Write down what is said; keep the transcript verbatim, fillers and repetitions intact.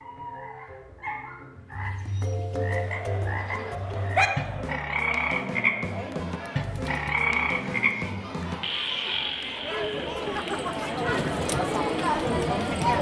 (no speech)